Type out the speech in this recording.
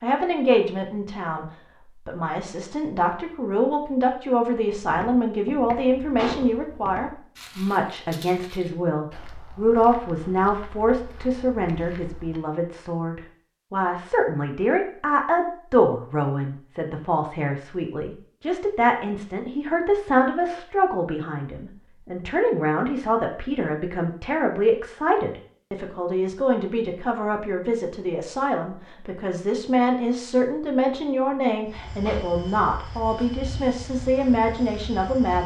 I have an engagement in town, but my assistant, Dr. Carew, will conduct you over the asylum and give you all the information you require." Much against his will, Rudolph was now forced to surrender his beloved sword. "Why, certainly, dearie, I adore Rowan," said the false hare sweetly. Just at that instant he heard the sound of a struggle behind him, and turning round he saw that Peter had become terribly excited. "Difficulty is going to be to cover up your visit to the asylum, because this man is certain to mention your name, and it will not all be dismissed as the imagination of a madman.